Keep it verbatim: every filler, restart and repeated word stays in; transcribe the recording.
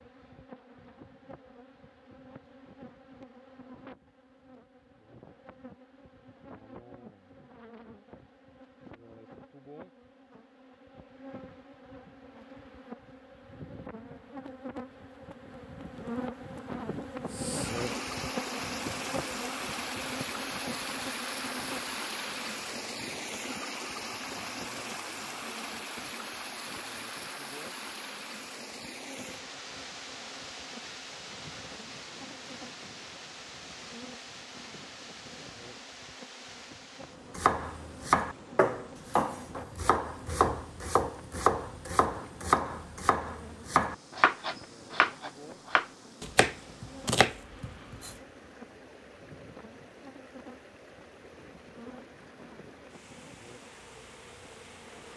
(no speech)